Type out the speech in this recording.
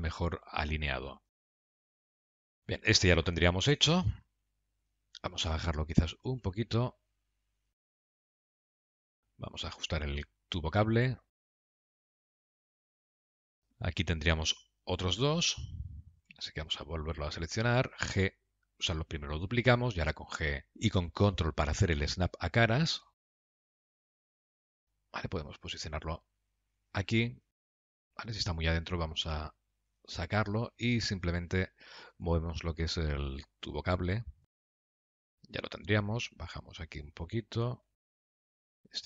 mejor alineado. Bien, este ya lo tendríamos hecho. Vamos a bajarlo quizás un poquito. Vamos a ajustar el tubo cable. Aquí tendríamos otros dos. Así que vamos a volverlo a seleccionar. G, o sea, primero lo duplicamos y ahora con G y con Control para hacer el snap a caras. Vale, podemos posicionarlo aquí. Vale, si está muy adentro vamos a sacarlo y simplemente movemos lo que es el tubo cable. Ya lo tendríamos. Bajamos aquí un poquito.